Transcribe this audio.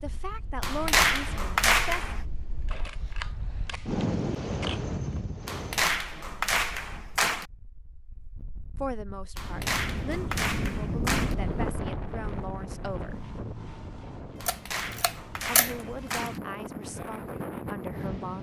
The fact that Lawrence Eastman for the most part, Lincoln people believed that Bessie had thrown Lawrence over, and her wood-walled eyes were sparkling under her long